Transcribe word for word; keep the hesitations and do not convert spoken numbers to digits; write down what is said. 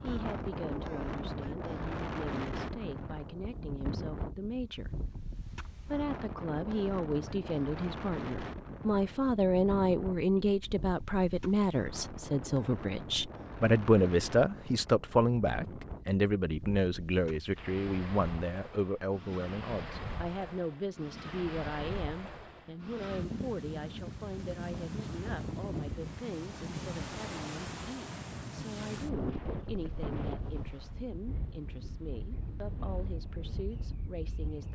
He had begun to understand that he had made a mistake by connecting himself with the Major. But at the club he always defended his partner. "My father and I were engaged about private matters," said Silverbridge. But at Buena Vista he stopped falling back, and everybody knows a glorious victory we won there over overwhelming odds. "I have no business to be what I am, and when I am forty I shall find that I have eaten up all my good things instead of having them to eat. So I do. Anything that interests him interests me. Of all his pursuits, racing is